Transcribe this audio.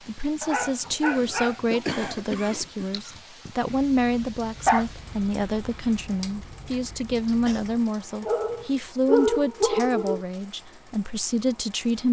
The princesses too were so grateful to the rescuers that one married the blacksmith and the other the countryman. Refused to give him another morsel. He flew into a terrible rage and proceeded to treat him